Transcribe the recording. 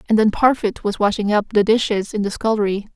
and then Parfit was washing up the dishes in the scullery.